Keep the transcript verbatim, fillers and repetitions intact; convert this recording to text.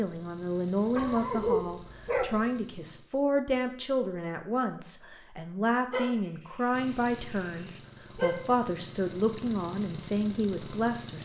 on the linoleum of the hall, trying to kiss four damp children at once, and laughing and crying by turns, while father stood looking on and saying he was blessed or